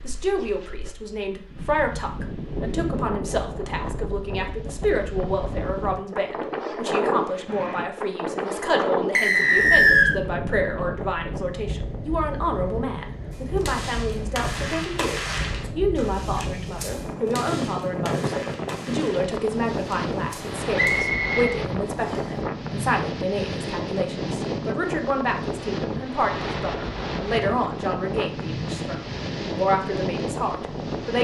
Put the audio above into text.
The Stillview priest was named Friar Tuck, and took upon himself the task of looking after the spiritual welfare of Robin's band, which he accomplished more by a free use of his cudgel on the heads of the offenders than by prayer or divine exhortation. You are an honorable man, with whom my family has dealt for 30 years. You knew my father and mother, whom your own father and mother served. The jeweler took his magnifying glass and scales, waited and inspected them, and silently made his calculations. But Richard won back his kingdom and pardoned his brother, and later on John regained the English throne, or after the maiden's heart, for they